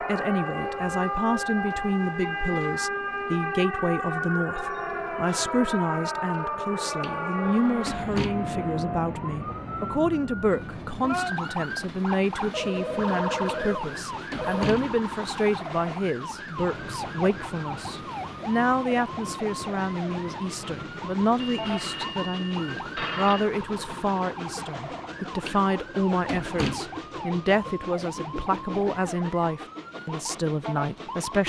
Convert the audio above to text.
At any rate, as I passed in between the big pillars, the gateway of the north, I scrutinized, and closely, the numerous hurrying figures about me. According to Burke, constant attempts had been made to achieve Fu Manchu's purpose, and had only been frustrated by his, Burke's, wakefulness. Now the atmosphere surrounding me was eastern, but not of the east that I knew. Rather, it was far eastern. It defied all my efforts. In death it was as implacable as in life. In the still of night, especially